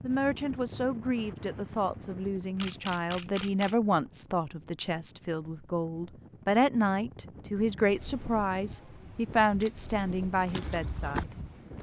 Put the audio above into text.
The merchant was so grieved at the thoughts of losing his child that he never once thought of the chest filled with gold, but at night, to his great surprise, he found it standing by his bedside.